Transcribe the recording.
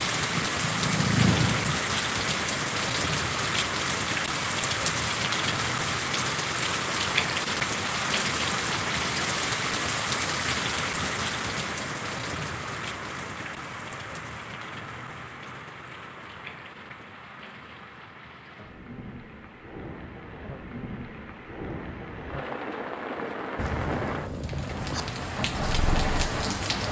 (no speech)